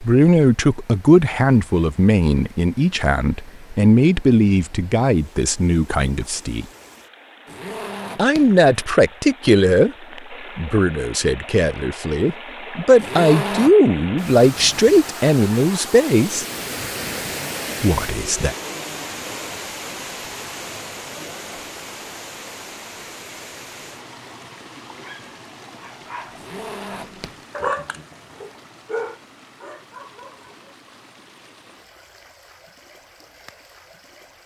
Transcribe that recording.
Bruno took a good handful of mane in each hand and made believe to guide this new kind of steed. "I'm not particular," Bruno said carelessly, "but I do like straight animals best." "What is that?"